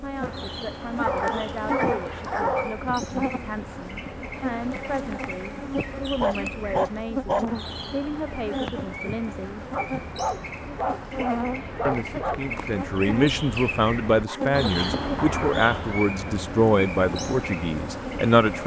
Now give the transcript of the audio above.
My answer is that my mother would no doubt do what she could to look after Mrs. Hanson, and, presently, the woman went away with Maisie, leaving her papers with Mr. Lindsay. In the 16th century, missions were founded by the Spaniards, which were afterwards destroyed by the Portuguese, and not a